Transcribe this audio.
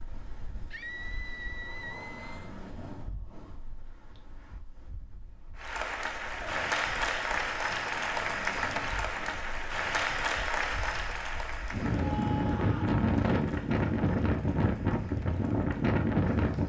(no speech)